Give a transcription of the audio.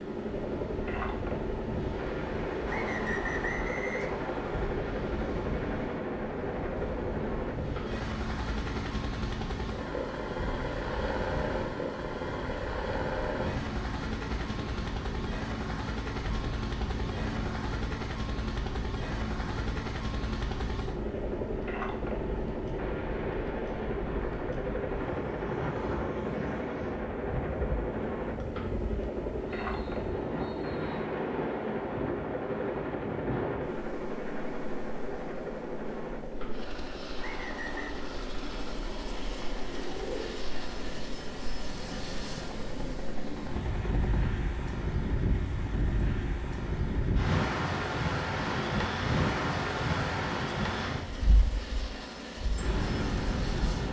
(no speech)